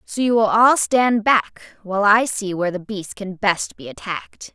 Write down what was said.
So you will all stand back while I see where the beast can best be attacked.